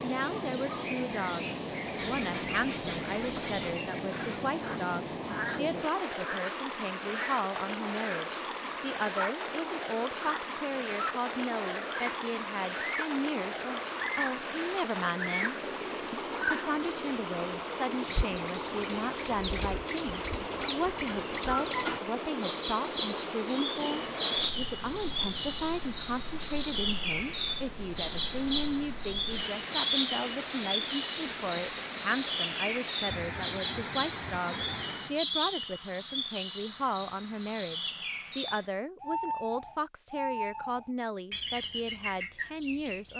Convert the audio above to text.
Now there were two dogs, one a handsome Irish setter that was his wife's dog. She had brought it with her from Tangley Hall on her marriage. The other was an old fox terrier called Nellie that he had had 10 years never mind then." Cassandra turned away in sudden shame lest she had not done the right thing. What they had felt, what they had thought and striven for, was it all intensified and concentrated in him? If you'd ever seen him, you'd think he'd dressed up in velvet and lace and stood for it. Handsome Irish setter that was his wife's dog. She had brought it with her from Tangley Hall on her marriage. The other was an old fox terrier called Nellie that he had had 10 years